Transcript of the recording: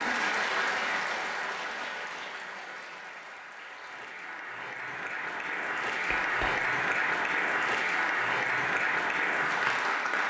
(no speech)